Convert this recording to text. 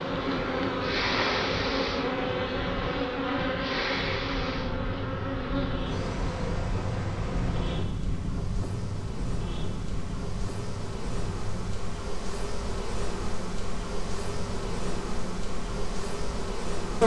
(no speech)